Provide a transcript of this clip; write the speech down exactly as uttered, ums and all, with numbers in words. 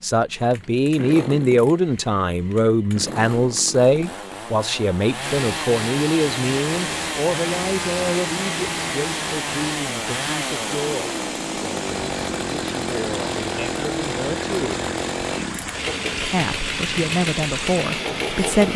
Such have been even in the olden time, Rome's annals say, was she a matron of Cornelia's mule, or the light air of Egypt's graceful queen, the peace of joy? Half, which he had never done before, but said